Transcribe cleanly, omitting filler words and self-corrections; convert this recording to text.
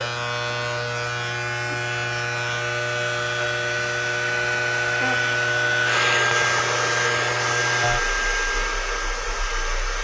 (no speech)